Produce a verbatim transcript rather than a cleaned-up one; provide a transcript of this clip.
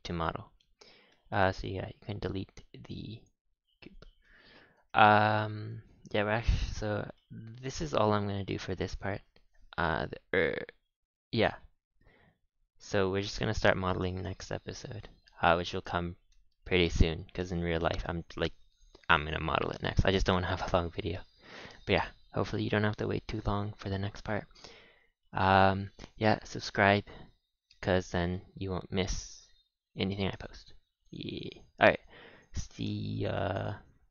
tomorrow. Uh, so yeah, you can delete the cube. Um, yeah, Rash, so this is all I'm going to do for this part. Uh, the, er, yeah. So we're just going to start modeling next episode, uh, which will come pretty soon, because in real life, I'm like, I'm going to model it next. I just don't want to have a long video. But yeah, hopefully you don't have to wait too long for the next part. Um, yeah, subscribe, because then you won't miss anything I post. Yeah. Alright, see ya.